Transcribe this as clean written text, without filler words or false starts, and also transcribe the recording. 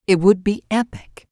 It would be epic.